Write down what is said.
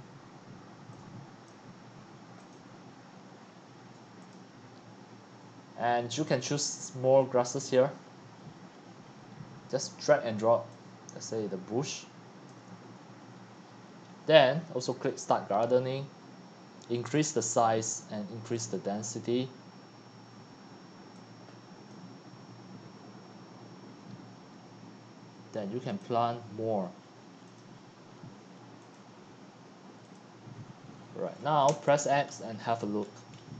And you can choose more grasses here. Just drag and drop, let's say the bush. Then also click Start Gardening. Increase the size and increase the density. Then you can plant more. Right, now press X and have a look.